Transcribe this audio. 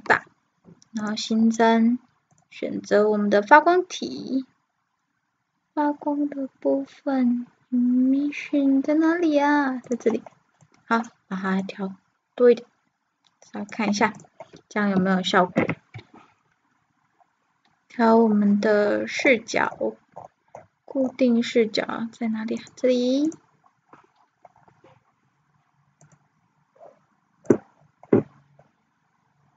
大，然后新增，选择我们的发光体，发光的部分 emission 在哪里啊？在这里。好，把它调多一点，再看一下，这样有没有效果？调我们的视角，固定视角在哪里啊？这里。